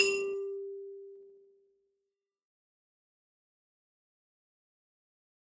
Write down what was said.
(no speech)